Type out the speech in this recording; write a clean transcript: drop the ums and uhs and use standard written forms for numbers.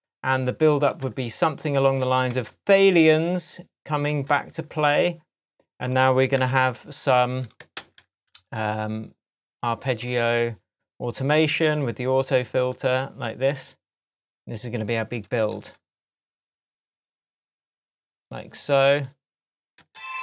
And the build-up would be something along the lines of Thalians coming back to play. And now we're going to have some arpeggio automation with the auto filter like this. This is going to be our big build. Like so.